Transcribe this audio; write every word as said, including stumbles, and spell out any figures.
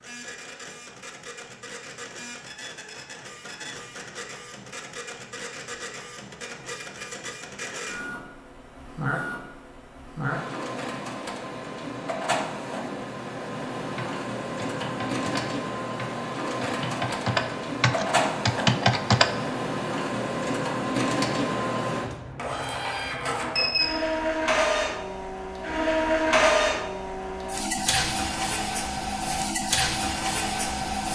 Mark, Mark.